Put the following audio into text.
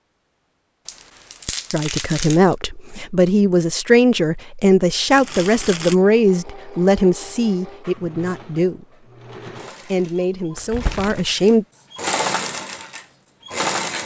tried to cut him out. But he was a stranger, and the shout the rest of them raised let him see it would not do, and made him so far ashamed